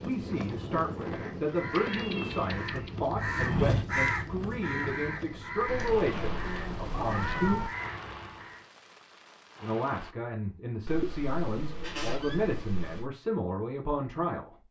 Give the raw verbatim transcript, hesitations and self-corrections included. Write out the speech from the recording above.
We see, to start with, that the virgins of science have fought and wept and screamed against external relations upon two in Alaska and in the South Sea Islands. All the medicine men were similarly upon trial.